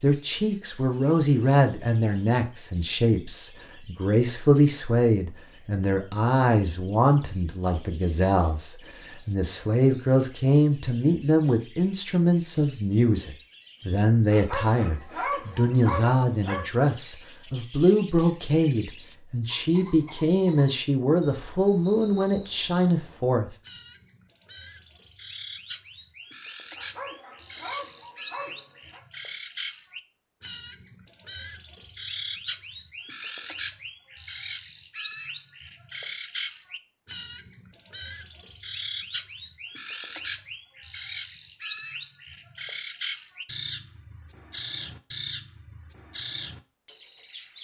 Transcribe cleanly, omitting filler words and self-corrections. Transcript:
Their cheeks were rosy red, and their necks and shapes gracefully swayed, and their eyes wantoned like the gazelle's. And the slave girls came to meet them with instruments of music. Then they attired Dunyazad in a dress of blue brocade, and she became as she were the full moon when it shineth forth.